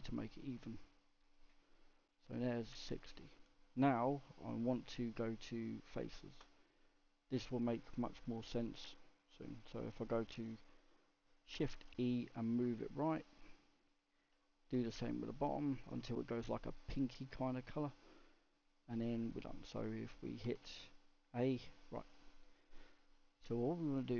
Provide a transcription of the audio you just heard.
to make it even. So there's 60. Now I want to go to faces. This will make much more sense soon. So if I go to Shift E and move it right, do the same with the bottom until it goes like a pinky kind of colour, and then we're done. So if we hit A, right, so all we're going to